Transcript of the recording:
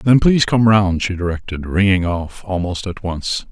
"Then please come round," she directed, ringing off almost at once.